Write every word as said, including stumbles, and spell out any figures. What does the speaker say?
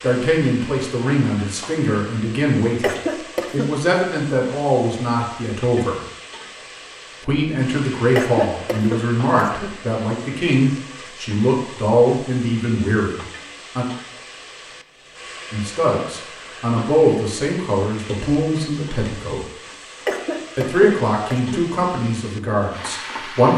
D'Artagnan placed the ring on his finger and again waited. It was evident that all was not yet over. The Queen entered the great hall, and it was remarked that, like the King, she looked dull and even weary. On in studs, on a bow of the same color as the plumes in the petticoat. At three o'clock came two companies of the guards. One